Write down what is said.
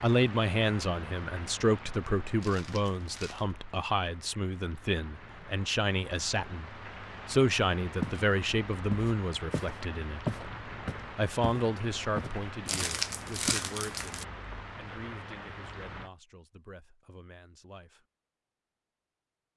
I laid my hands on him and stroked the protuberant bones that humped a hide smooth and thin, and shiny as satin, so shiny that the very shape of the moon was reflected in it. I fondled his sharp-pointed ear, whispered words in them, and breathed into his red nostrils the breath of a man's life.